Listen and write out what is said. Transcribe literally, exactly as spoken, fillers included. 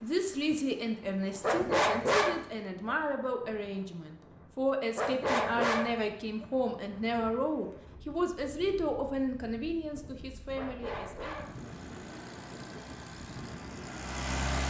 This lazy and earnest stillness intended an admirable arrangement, for as Captain Allen never came home and never wrote, he was as little of an inconvenience to his family as any